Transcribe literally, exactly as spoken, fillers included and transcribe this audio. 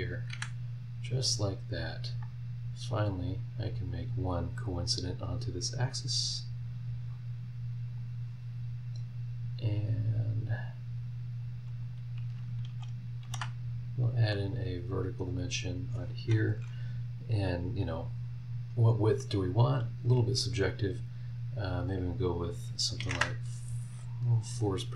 here, just like that. Finally, I can make one coincident onto this axis, and we'll add in a vertical dimension on here. And you know, what width do we want? A little bit subjective. Uh, maybe we'll go with something like four is